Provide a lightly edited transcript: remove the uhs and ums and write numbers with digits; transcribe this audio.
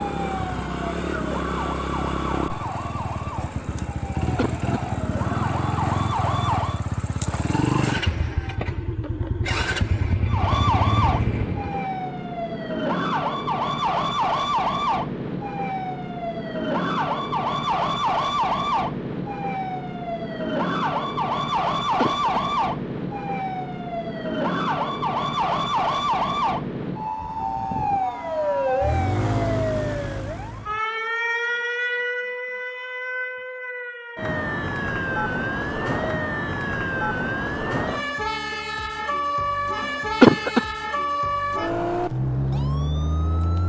(no speech)